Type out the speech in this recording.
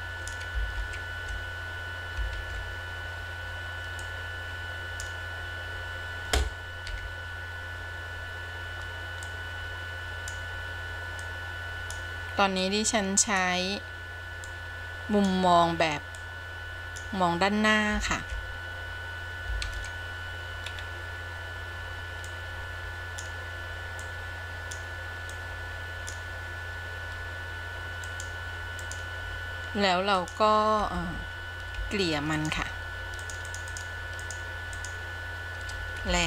ตอนนี้ดิฉันใช้มุมมองแบบมองด้านหน้าค่ะแล้วเราก็เกลี่ยมันค่ะ